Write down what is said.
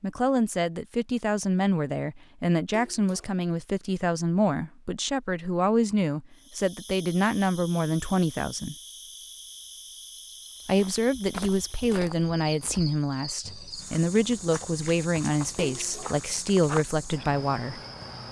McClellan said that 50,000 men were there and that Jackson was coming with 50,000 more, but Shepard, who always knew, said that they did not number more than 20,000. I observed that he was paler than when I had seen him last, and the rigid look was wavering on his face, like steel reflected by water.